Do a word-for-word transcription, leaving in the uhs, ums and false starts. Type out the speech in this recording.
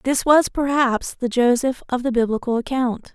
This was perhaps the Joseph of the biblical account.